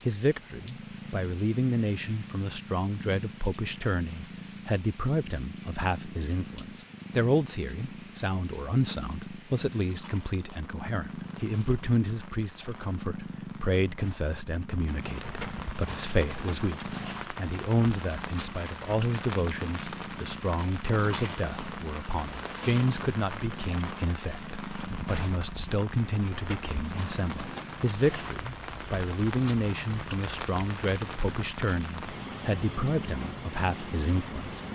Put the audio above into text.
His victory, by relieving the nation from the strong dread of Popish tyranny, had deprived him of half his influence. Their old theory, sound or unsound, was at least complete and coherent. He importuned his priests for comfort, prayed, confessed, and communicated. But his faith was weak, and he owned that, in spite of all his devotions, the strong terrors of death were upon him. James could not be king in effect, but he must still continue to be king in semblance. His victory, by relieving the nation from the strong dread of Popish tyranny, had deprived him of half his influence.